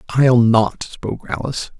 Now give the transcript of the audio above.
"I'll not," spoke Alice.